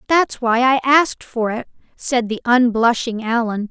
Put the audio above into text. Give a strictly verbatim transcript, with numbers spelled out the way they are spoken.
"That's why I asked for it," said the unblushing Alan.